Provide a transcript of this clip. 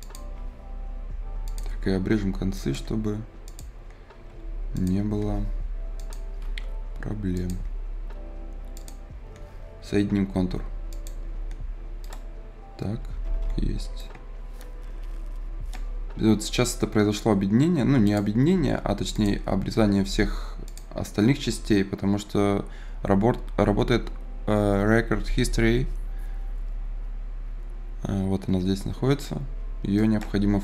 Так, и обрежем концы, чтобы не было проблем. Соединим контур. Так, есть. И вот сейчас это произошло объединение, ну не объединение, а точнее обрезание всех остальных частей, потому что работает Record History. Вот она здесь находится. Ее необходимо